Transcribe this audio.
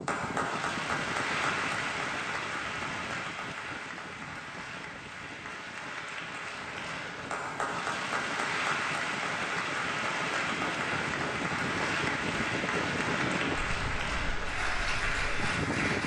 (no speech)